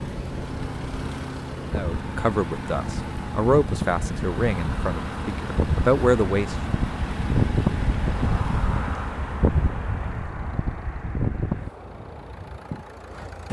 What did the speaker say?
though covered with dust. A rope was fastened to a ring in front of the figure, about where the waist should be.